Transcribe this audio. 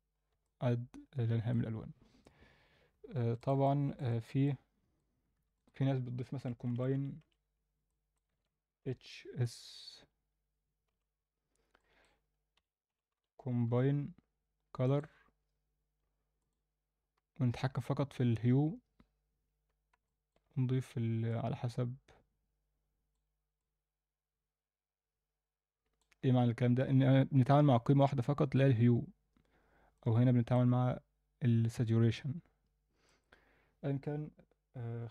اد لنهاية من الالوان. طبعا في ناس بتضيف مثلا كومباين كومباين كولر ونتحكم فقط في الهيو، نضيف على حسب ايه معنى الكلام ده، ان بنتعامل مع قيمة واحدة فقط لا الهيو، او هنا بنتعامل مع الساتوريشن. ان كان